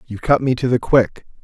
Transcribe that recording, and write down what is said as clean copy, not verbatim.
You cut me to the quick.